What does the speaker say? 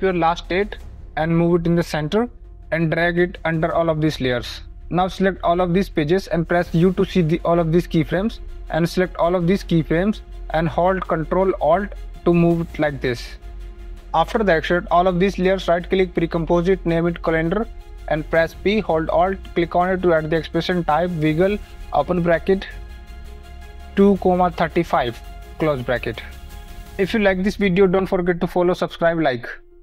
your last state and move it in the center and drag it under all of these layers. Now select all of these pages and press U to see all of these keyframes, and select all of these keyframes and hold Ctrl Alt to move it like this. After that, select all of these layers, right click, pre-composite, name it calendar, and press P, hold Alt, click on it to add the expression type, wiggle, open bracket, 2,35, close bracket. If you like this video, don't forget to follow, subscribe, like.